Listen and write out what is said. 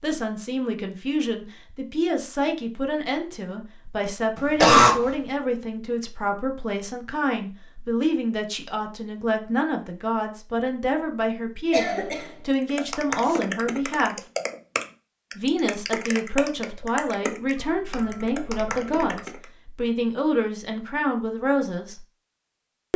This unseemly confusion the pious Psyche put an end to by separating and sorting everything to its proper place and kind, believing that she ought to neglect none of the gods, but endeavor by her piety to engage them all in her behalf. Venus, at the approach of twilight, returned from the banquet of the gods, breathing odors and crowned with roses.